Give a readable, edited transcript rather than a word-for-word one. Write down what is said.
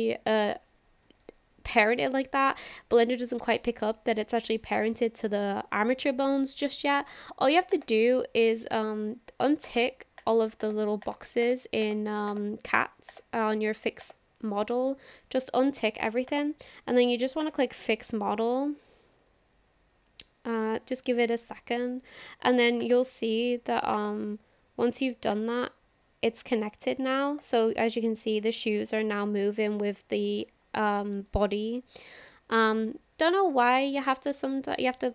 parented like that. Blender doesn't quite pick up that it's actually parented to the armature bones just yet. All you have to do is untick all of the little boxes in CATS on your fix model. Just untick everything, and then you just want to click fix model. Just give it a second, and then you'll see that once you've done that, it's connected now. So as you can see, the shoes are now moving with the body. Don't know why you have to